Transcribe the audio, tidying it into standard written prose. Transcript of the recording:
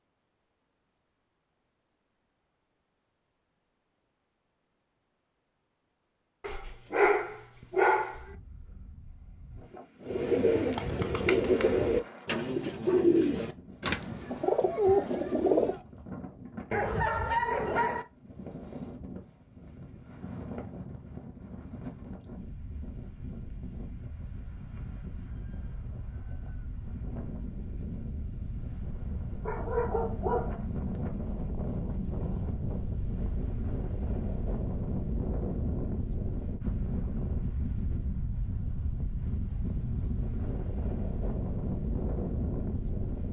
(no speech)